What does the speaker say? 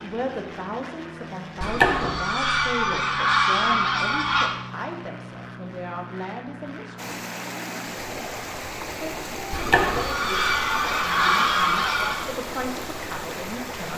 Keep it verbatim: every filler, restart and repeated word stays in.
where the thousands upon thousands of God's sailors that join every ship hide themselves when they are on land is a mystery. For the price of a cow, then you cannot